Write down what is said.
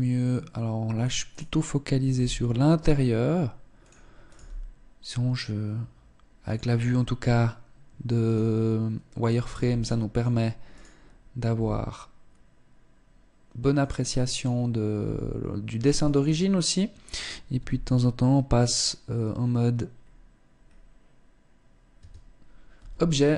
mieux. Alors là, je suis plutôt focalisé sur l'intérieur. Sinon, avec la vue en tout cas de wireframe, ça nous permet d'avoir bonne appréciation du dessin d'origine aussi. Et puis de temps en temps, on passe en mode objet